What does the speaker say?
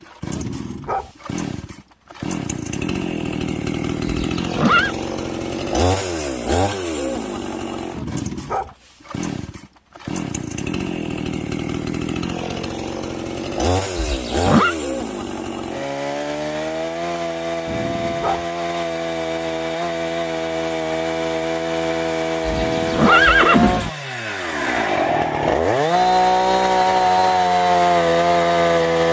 (no speech)